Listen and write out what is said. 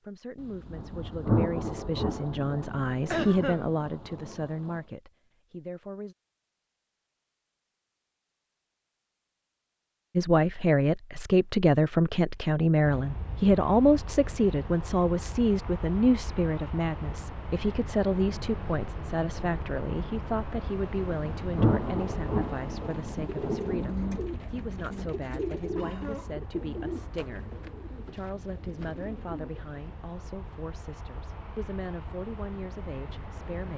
From certain movements which looked very suspicious in John's eyes, he had been allotted to the southern market. He therefore his wife, Harriet, escaped together from Kent County, Maryland. He had almost succeeded when Saul was seized with a new spirit of madness. If he could settle these 2 points satisfactorily, he thought that he would be willing to endure any sacrifice for the sake of his freedom. He was not so bad, but his wife was said to be a stinger. Charles left his mother and father behind, also 4 sisters. He was a man of 41 years of age, spare-made,